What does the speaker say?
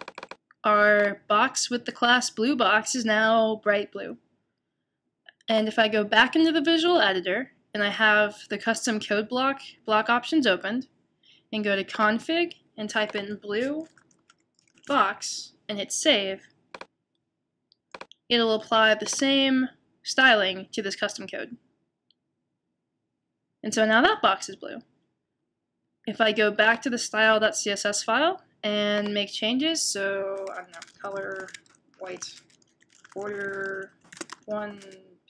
our box with the class blue box is now bright blue. And if I go back into the visual editor and I have the custom code block options opened and go to config and type in blue box and hit save, it'll apply the same styling to this custom code. And so now that box is blue. If I go back to the style.css file and make changes, so I don't know, color white, border 1